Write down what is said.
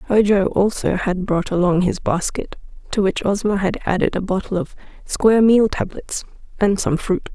Hojo also had brought along his basket, to which Ozma had added a bottle of square meal tablets and some fruit.